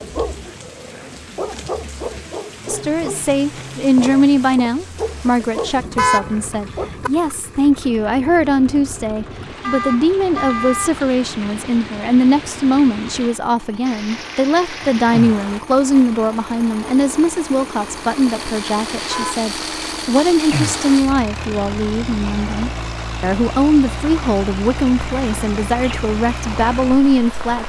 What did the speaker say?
Sister is safe in Germany by now? Margaret checked herself and said, "Yes, thank you. I heard on Tuesday." But the demon of vociferation was in her, and the next moment she was off again. They left the dining room, closing the door behind them, and as Mrs. Wilcox buttoned up her jacket, she said, "What an interesting life you all lead in London." Who owned the freehold of Wickham Place and desired to erect Babylonian flat